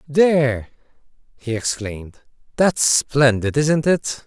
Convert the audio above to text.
"There!" he exclaimed. "That's splendid, isn't it?"